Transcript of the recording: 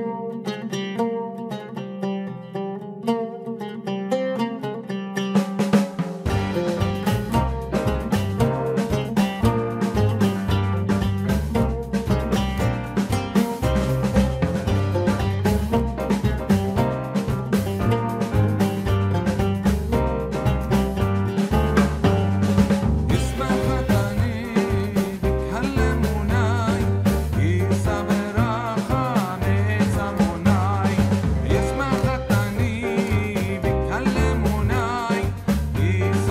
(no speech)